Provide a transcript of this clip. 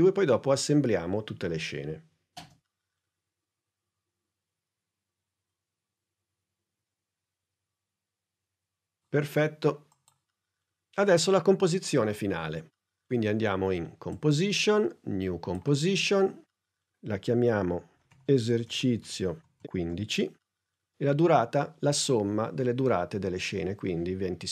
e poi dopo assembliamo tutte le scene. Perfetto. Adesso la composizione finale. Quindi andiamo in Composition, New Composition, la chiamiamo esercizio 15 e la durata la somma delle durate delle scene, quindi 20